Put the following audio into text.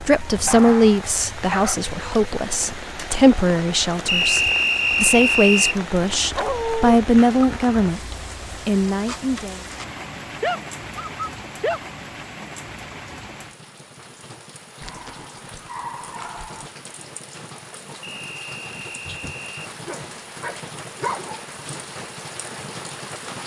Stripped of summer leaves, the houses were hopeless, temporary shelters. The safe ways were bushed by a benevolent government in night and day.